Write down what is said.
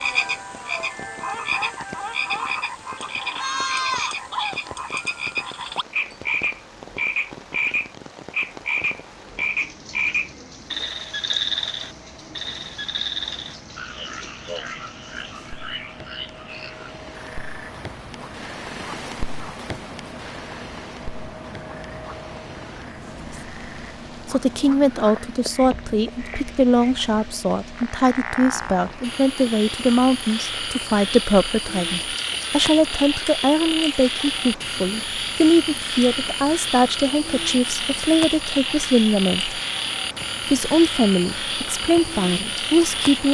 So the king went out to the sword tree and picked a long sharp sword and tied it to his belt and went away to the mountains to fight the purple dragon. I shall attend to the ironing and baking dutifully. You needn't fear that I starch the handkerchiefs or flavor the cake with liniment. His own family, explained Bungle, who is keeping